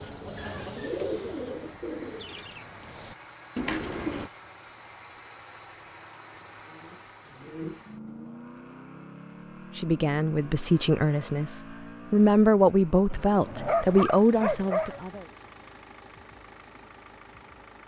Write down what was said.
She began with beseeching earnestness. Remember what we both felt, that we owed ourselves to others.